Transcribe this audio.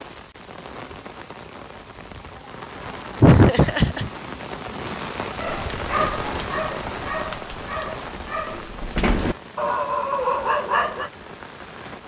(no speech)